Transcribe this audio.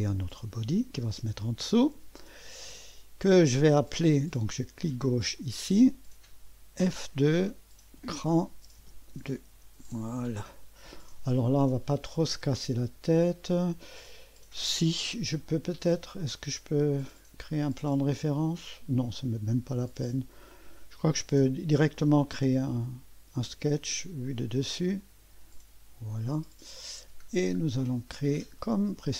Et un autre body qui va se mettre en dessous, que je vais appeler, donc je clique gauche ici, F2, cran 2. Voilà. Alors là, on va pas trop se casser la tête. Si je peux peut-être, est-ce que je peux créer un plan de référence? Non, ça ne m'est même pas la peine. Je crois que je peux directement créer un sketch vu de dessus. Voilà. Et nous allons créer comme précédemment.